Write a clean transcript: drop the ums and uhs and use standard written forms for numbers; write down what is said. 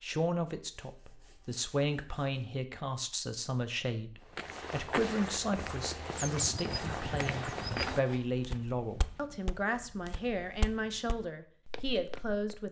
Shorn of its top, the swaying pine here casts a summer shade, at quivering cypress and the stately plane, berry-laden laurel. I felt him grasp my hair and my shoulder. He had closed with